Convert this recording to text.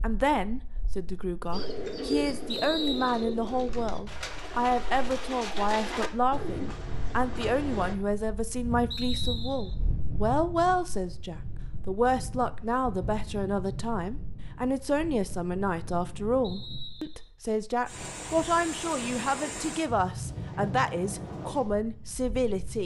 "And then," said the Gruagach, "he is the only man in the whole world I have ever told why I stopped laughing, and the only one who has ever seen my fleece of wool." "Well, well," says Jack, "the worse luck now the better another time, and it's only a summer night after all." Says Jack, "what I'm sure you haven't to give us, and that is common civility."